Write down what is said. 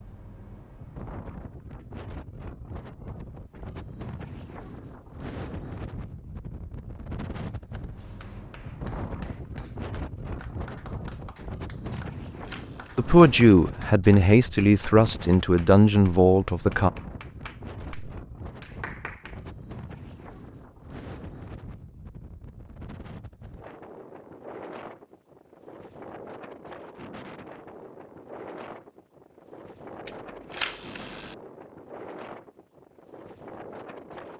The poor Jew had been hastily thrust into a dungeon vault of the castle.